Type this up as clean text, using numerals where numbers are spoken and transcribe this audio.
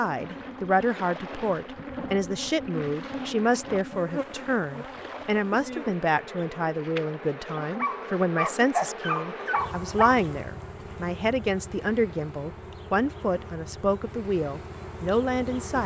side, the rudder hard to port, and as the ship moved, she must therefore have turned, and I must have been back to untie the wheel in good time, for when my senses came, I was lying there, my head against the under gimbal, one foot on a spoke of the wheel, no land in sight,